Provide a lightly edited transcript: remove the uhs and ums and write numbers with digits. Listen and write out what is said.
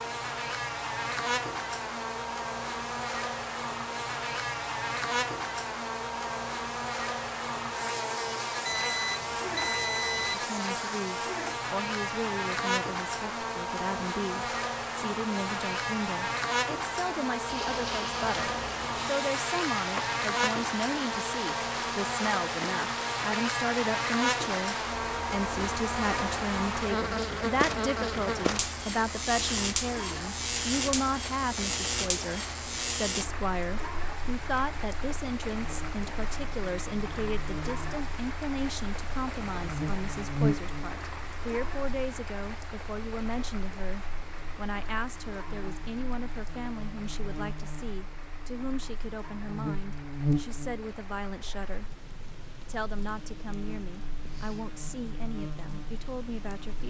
Seems weak. Or he is really looking over his spectacles at Adam B., seated near the dark window. It's seldom I see other folks' butter. Though there's some on it as one's no need to see. The smell's enough. Adam started up from his chair and seized his hat and tray on the table. That difficulty about the fetching and carrying you will not have, Mrs. Poyser, said the squire, who thought that this entrance into particulars indicated a distant inclination to compromise on Mrs. Poyser's part. 3 or 4 days ago, before you were mentioned to her, when I asked her if there was any one of her family whom she would like to see, to whom she could open her mind, she said with a violent shudder, 'Tell them not to come near me. I won't see any of them. You told me about your